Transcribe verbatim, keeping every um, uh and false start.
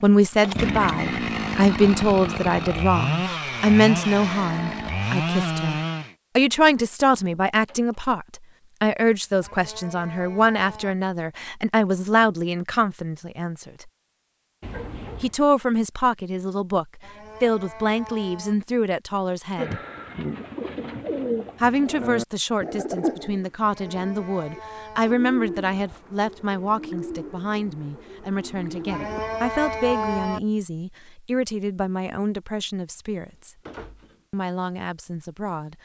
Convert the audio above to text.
When we said good-bye, I have been told that I did wrong. I meant no harm. I kissed her. Are you trying to startle me by acting a part? I urged those questions on her, one after another, and I was loudly and confidently answered. He tore from his pocket his little book, filled with blank leaves, and threw it at Toller's head. Having traversed the short distance between the cottage and the wood, I remembered that I had left my walking-stick behind me, and returned to get it. I felt vaguely uneasy, irritated by my own depression of spirits, my long absence abroad,